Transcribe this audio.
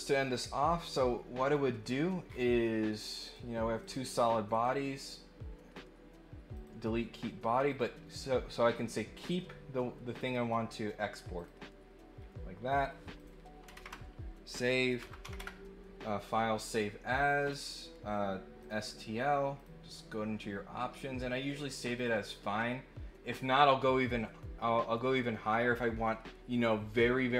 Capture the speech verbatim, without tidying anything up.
To end this off, so what I would do is, you know, we have two solid bodies, delete keep body, but so so I can say keep the, the thing I want to export, like that, save, uh, file save as, uh, S T L, just go into your options, and I usually save it as fine. If not, I'll go even, I'll, I'll go even higher if I want, you know, very, very